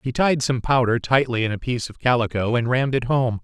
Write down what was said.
He tied some powder tightly in a piece of calico and rammed it home.